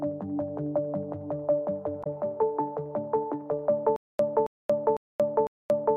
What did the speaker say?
(no speech)